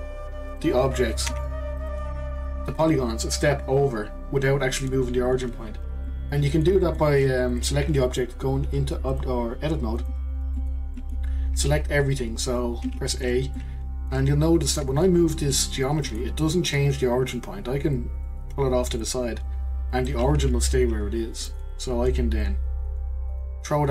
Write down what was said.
the objects, the polygons, a step over without actually moving the origin point. And you can do that by selecting the object, going into or edit mode, select everything, so press A, and you'll notice that when I move this geometry, it doesn't change the origin point. I can pull it off to the side and the origin will stay where it is, so I can then throw it